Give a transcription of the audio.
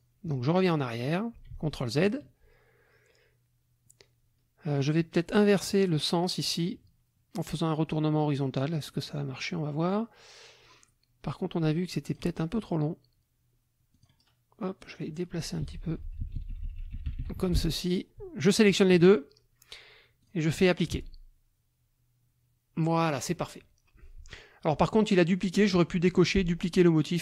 Donc je reviens en arrière, CTRL Z. Je vais peut-être inverser le sens ici, en faisant un retournement horizontal. Est-ce que ça va marcher? On va voir. Par contre, on a vu que c'était peut-être un peu trop long. Hop, je vais déplacer un petit peu, comme ceci. Je sélectionne les deux, et je fais appliquer. Voilà, c'est parfait. Alors par contre, il a dupliqué, j'aurais pu décocher, dupliquer le motif.